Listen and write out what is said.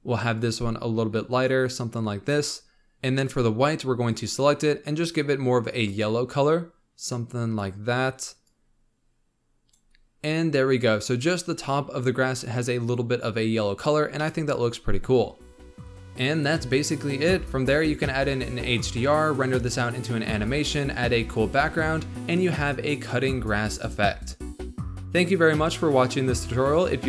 We'll have this one a little bit lighter, something like this. And then for the white, we're going to select it and just give it more of a yellow color, something like that. And there we go. So just the top of the grass has a little bit of a yellow color, and I think that looks pretty cool. And that's basically it. From there, you can add in an HDR, render this out into an animation, add a cool background, and you have a cutting grass effect. Thank you very much for watching this tutorial. If you